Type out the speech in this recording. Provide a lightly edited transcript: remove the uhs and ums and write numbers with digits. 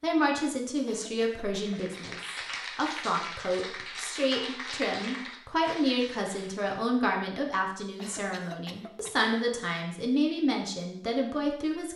Their marches into history of Persian business. A frock coat, straight, trim, quite a near cousin to our own garment of afternoon ceremony. The sign of the times, it may be mentioned that a boy threw his